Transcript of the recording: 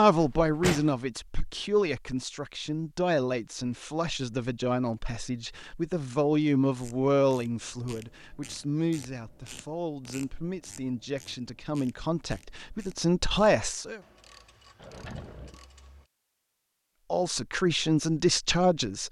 Marvel, by reason of its peculiar construction, dilates and flushes the vaginal passage with a volume of whirling fluid, which smooths out the folds and permits the injection to come in contact with its entire surface. All secretions and discharges